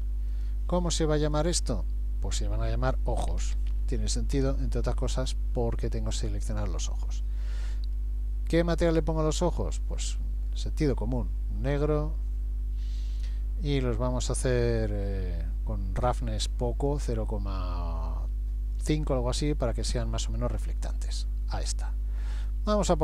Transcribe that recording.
¿Cómo se va a llamar esto? Pues se van a llamar ojos. Tiene sentido, entre otras cosas, porque tengo que seleccionar los ojos. ¿Qué material le pongo a los ojos? Pues sentido común, negro, y los vamos a hacer con roughness poco, 0,5 o algo así, para que sean más o menos reflectantes. Ahí está. Vamos a